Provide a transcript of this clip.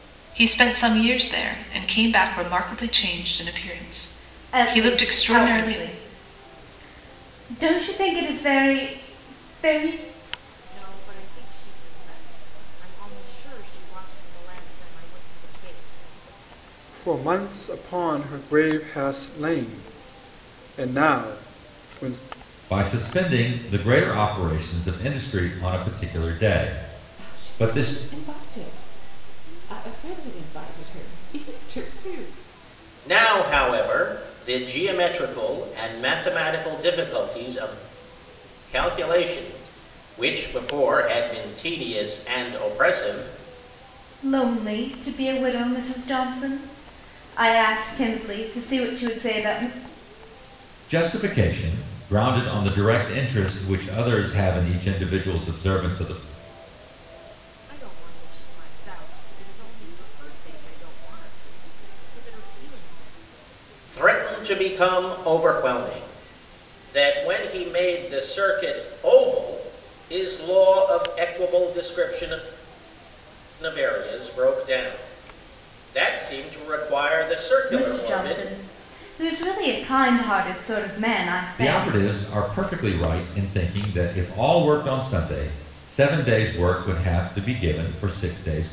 He spent some years there, and came back remarkably changed in appearance. He looked extraordinarily... Don't you think it is very... No, but I think she suspects. I'm almost sure she watched me the last time I went to the cave. For months upon her grave has lain, and now, when... By suspending the greater operations of industry on a particular day. But this... Invited. A friend had invited her. Easter, too. Now, however, the geometrical and mathematical difficulties of calculation, which before had been tedious and oppressive... Lonely to be a widow, Mrs. Johnson? I asked timidly to see what she would say about me. Justification, grounded on the direct interest which others have in each individual's observance of the... I don't mind if she finds out. It is only for her sake I don't want her to, so that her feelings won't... Threatened to become overwhelming. That when he made the circuit oval, his law of equable description of areas broke down. That seemed to require the circular orbit... Mrs. Johnson, who's really a kind-hearted sort of man, I think. The operatives are perfectly right in thinking that if all worked on Sunday, 7 days' work would have to be given for 6 days'